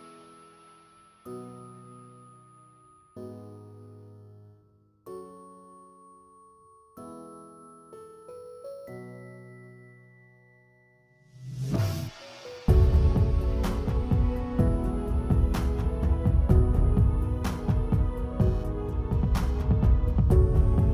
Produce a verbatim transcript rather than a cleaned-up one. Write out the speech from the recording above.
(no speech)